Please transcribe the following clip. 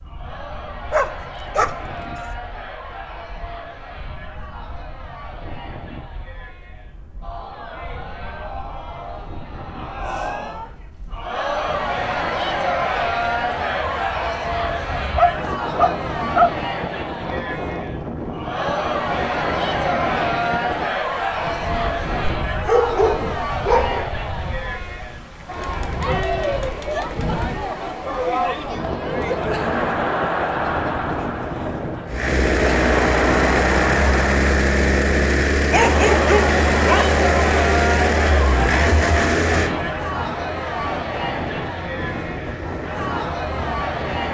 (no speech)